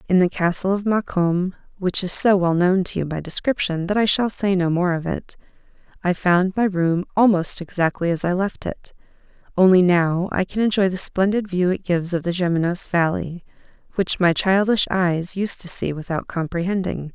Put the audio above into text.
in the castle of Maucombe, which is so well known to you by description that I shall say no more of it, I found my room almost exactly as I left it. Only now I can enjoy the splendid view it gives of the Gemenos Valley, which my childish eyes used to see without comprehending.